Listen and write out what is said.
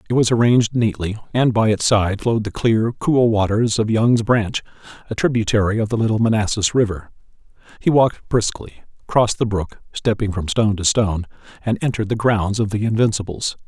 It was arranged neatly, and by its side flowed the clear, cool waters of Young's Branch, a tributary of the Little Manassas River. He walked briskly, crossed the brook, stepping from stone to stone, and entered the grounds of the Invincibles.